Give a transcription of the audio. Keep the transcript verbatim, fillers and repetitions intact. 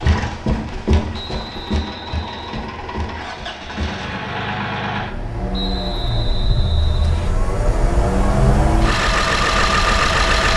(no speech)